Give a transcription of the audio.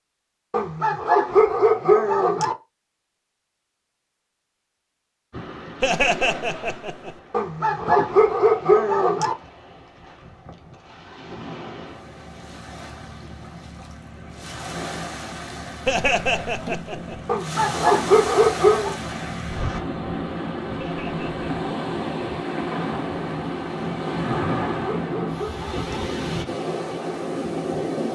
(no speech)